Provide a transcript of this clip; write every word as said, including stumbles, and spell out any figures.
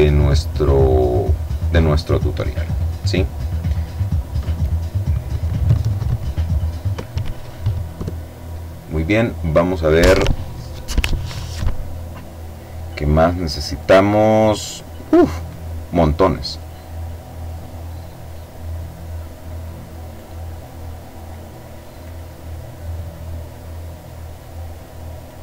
de nuestro, de nuestro tutorial, ¿sí? Muy bien, vamos a ver qué más necesitamos. Uf, montones.